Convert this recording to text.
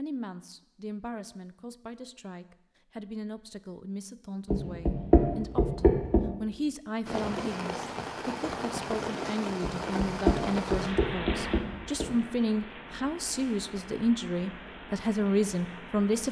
Many months, the embarrassment caused by the strike had been an obstacle in Mr. Thornton's way, and often, when his eye fell on Higgins, he could have spoken angrily to him without any pleasant cause, just from feeling how serious was the injury that had arisen from this